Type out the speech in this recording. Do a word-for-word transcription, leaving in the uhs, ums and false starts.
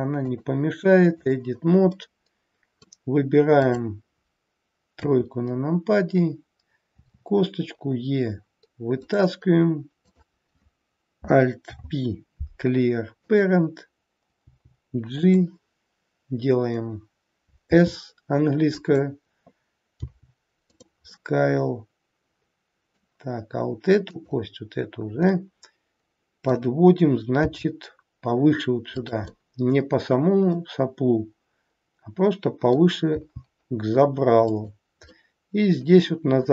она не помешает. Edit Mode. Выбираем тройку на нампаде. Косточку E вытаскиваем. Alt-P. Clear Parent. G. Делаем S английское. Scale. Так, а вот эту кость, вот эту уже подводим, значит, повыше вот сюда. Не по самому соплу, а просто повыше к забралу. И здесь вот на